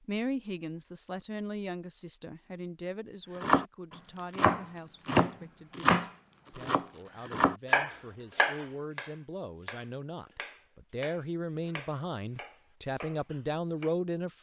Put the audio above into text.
Mary Higgins, the slatternly younger sister, had endeavoured as well as she could to tidy up the house for the expected visit. Death, or out of revenge for his ill words and blows, I know not, but there he remained behind, tapping up and down the road in a